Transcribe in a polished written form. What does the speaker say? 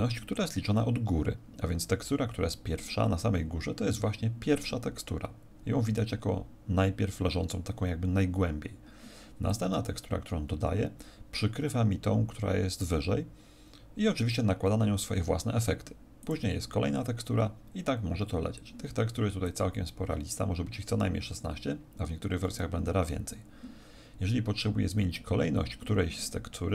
która jest liczona od góry, a więc tekstura, która jest pierwsza na samej górze, to jest właśnie pierwsza tekstura. Ją widać jako najpierw leżącą, taką jakby najgłębiej. Następna tekstura, którą dodaję, przykrywa mi tą, która jest wyżej i oczywiście nakłada na nią swoje własne efekty. Później jest kolejna tekstura i tak może to lecieć. Tych tekstur jest tutaj całkiem spora lista, może być ich co najmniej 16, a w niektórych wersjach Blendera więcej. Jeżeli potrzebuję zmienić kolejność którejś z tekstury,